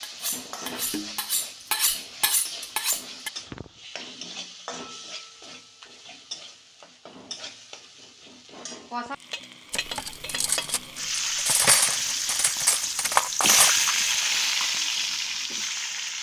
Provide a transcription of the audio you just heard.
(no speech)